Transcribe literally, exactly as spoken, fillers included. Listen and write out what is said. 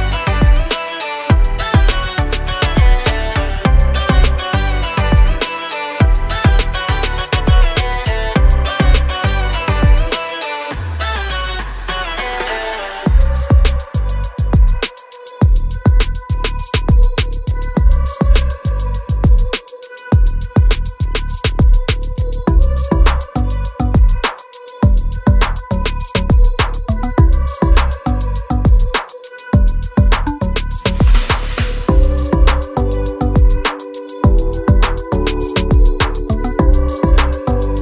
(no speech)